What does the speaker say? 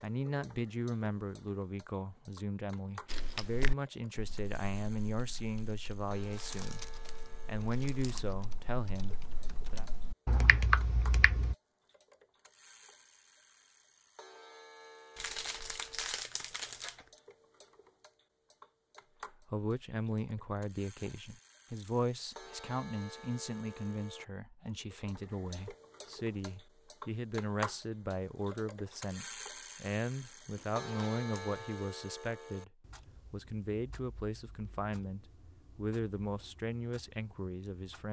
I need not bid you remember, Ludovico, resumed Emily, how very much interested I am in your seeing the Chevalier soon. And when you do so, tell him that of which Emily inquired the occasion. His voice, his countenance instantly convinced her, and she fainted away. City, he had been arrested by order of the Senate, and, without knowing of what he was suspected, was conveyed to a place of confinement, whither the most strenuous enquiries of his friends